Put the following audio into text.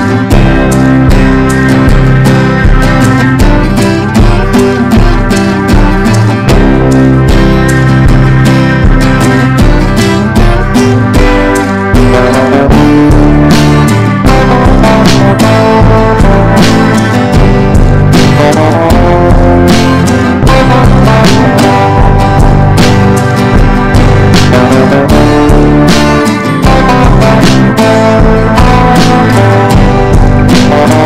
(no speech)